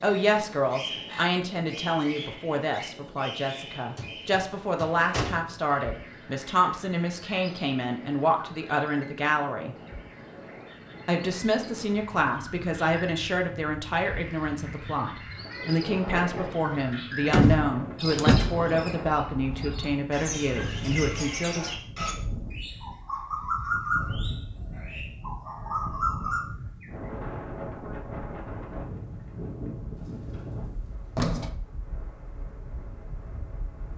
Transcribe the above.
"Oh, yes, girls, I intended telling you before this," replied Jessica. "Just before the last half started, Miss Thompson and Miss Kane came in and walked to the other end of the gallery. I have dismissed the senior class because I have been assured of their entire ignorance of the plot." When the king passed before him, the unknown, who had leant forward over the balcony to obtain a better view, and who had concealed his